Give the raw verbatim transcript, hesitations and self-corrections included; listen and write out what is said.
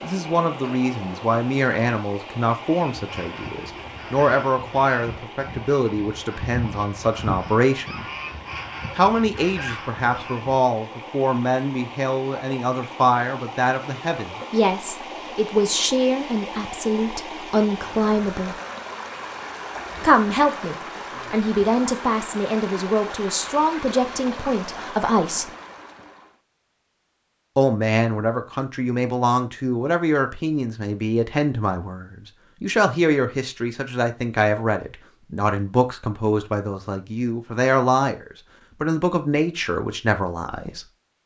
This is one of the reasons why mere animals cannot form such ideas, nor ever acquire the perfectibility which depends on such an operation. How many ages perhaps revolved before men beheld any other fire but that of the heaven? Yes, it was sheer and absolute, unclimbable. Come, help me. And he began to fasten the end of his rope to a strong projecting point of ice. O man, whatever country you may belong to, whatever your opinions may be, attend to my words. You shall hear your history such as I think I have read it, not in books composed by those like you, for they are liars, but in the book of nature, which never lies.